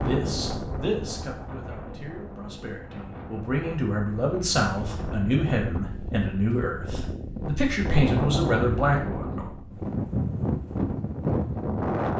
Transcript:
This, coupled with our material prosperity, will bring into our beloved South a new heaven and a new earth." The picture painted was a rather black one.